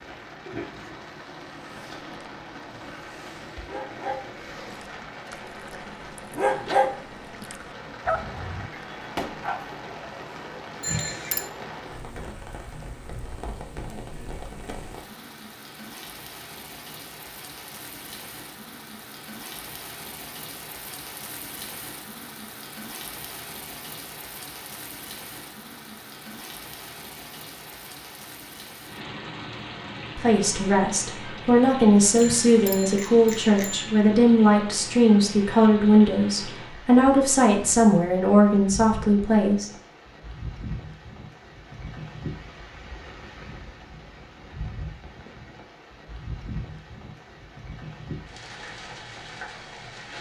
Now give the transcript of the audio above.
Place to rest, for nothing is so soothing as a cool church where the dim light streams through colored windows, and out of sight somewhere an organ softly plays.